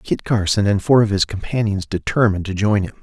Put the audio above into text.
Kit Carson and 4 of his companions determined to join him.